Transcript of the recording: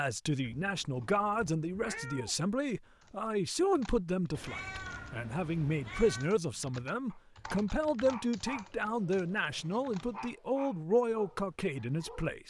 As to the National Guards and the rest of the assembly, I soon put them to flight, and having made prisoners of some of them, compelled them to take down their national and put the old Royal Cockade in its place.